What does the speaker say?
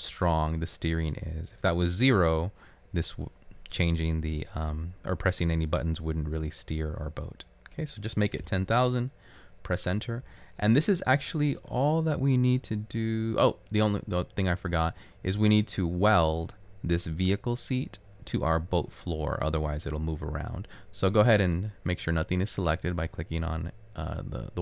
strong the steering is. If that was 0, this changing the or pressing any buttons wouldn't really steer our boat. Okay, so just make it 10,000, press enter, and this is actually all that we need to do. Oh, the thing I forgot is we need to weld this vehicle seat to our boat floor, otherwise it'll move around. So go ahead and make sure nothing is selected by clicking on the